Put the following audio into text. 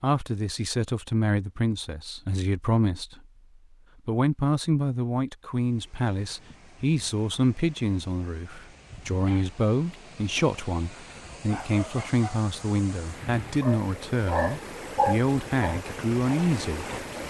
After this he set off to marry the princess, as he had promised. But when passing by the White Queen's palace, he saw some pigeons on the roof. Drawing his bow, he shot one, and it came fluttering past the window. As it did not return, the old hag grew uneasy.